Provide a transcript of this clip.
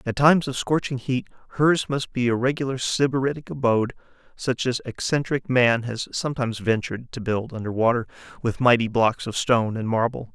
At times of scorching heat, hers must be a regular sybaritic abode, such as eccentric man has sometimes ventured to build underwater with mighty blocks of stone and marble.